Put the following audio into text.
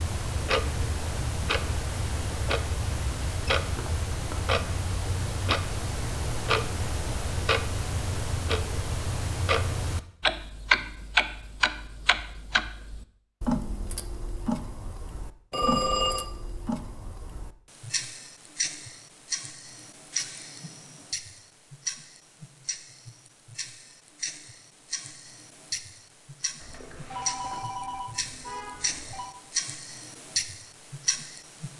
(no speech)